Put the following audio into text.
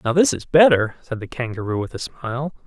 "Now this is better," said the kangaroo with a smile.